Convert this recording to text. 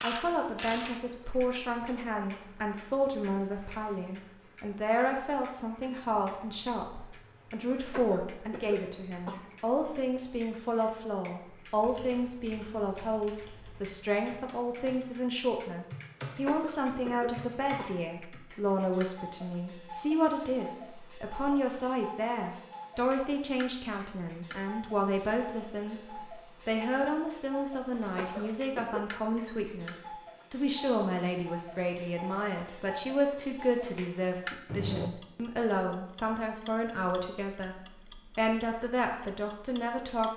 I followed the bent of his poor shrunken hand, and sought among the pilings, and there I felt something hard and sharp, and drew it forth and gave it to him. All things being full of flaw, all things being full of holes, the strength of all things is in shortness. You want something out of the bed, dear, Lorna whispered to me. See what it is, upon your side there. Dorothy changed countenance, and, while they both listened, they heard on the stillness of the night music of uncommon sweetness. To be sure, my lady was greatly admired, but she was too good to deserve suspicion. Alone, sometimes for an hour together, and after that the doctor never talked